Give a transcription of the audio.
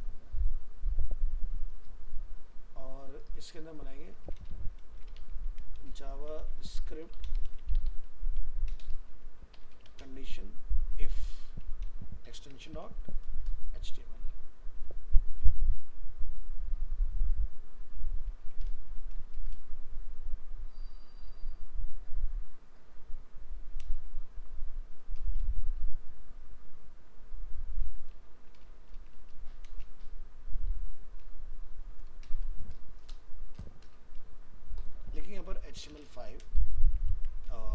और इसके अंदर बनाएंगे JavaScript condition if extension dot HTML। HTML5